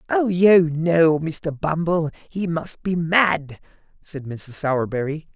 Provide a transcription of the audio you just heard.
"Oh, you know, Mr. Bumble, he must be mad," said Mrs. Sowerberry.